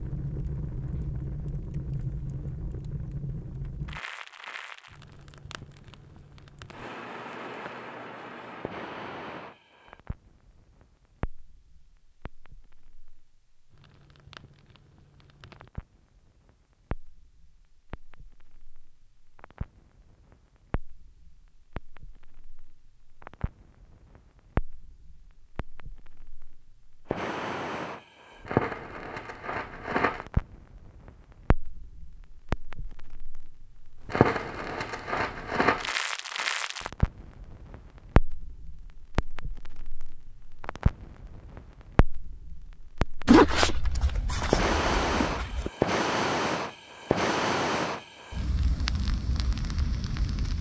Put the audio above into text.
(no speech)